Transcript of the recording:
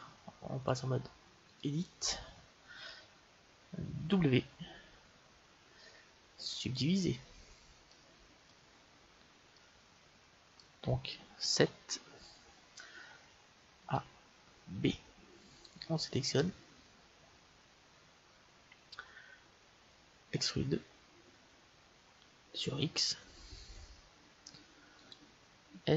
On passe en mode Edit. W. Subdiviser. Donc 7 A, B. On sélectionne. Extrude sur X.